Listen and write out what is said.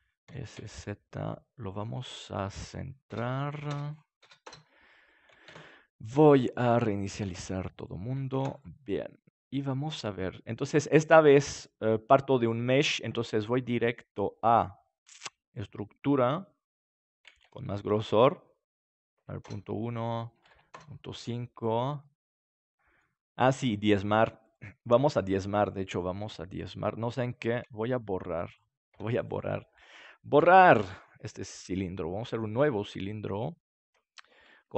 SZ lo vamos a centrar. Voy a reinicializar todo mundo. Bien. Y vamos a ver. Entonces, esta vez parto de un mesh. Entonces, voy directo a estructura con más grosor. A ver, punto 1, punto 5. Ah, sí, diezmar. Vamos a diezmar. De hecho, vamos a diezmar. No sé en qué. Voy a borrar. Borrar este cilindro. Vamos a hacer un nuevo cilindro.